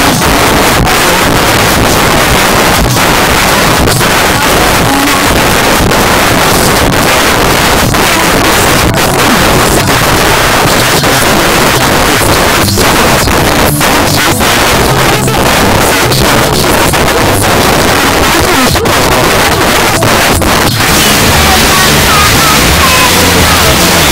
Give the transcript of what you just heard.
(no speech)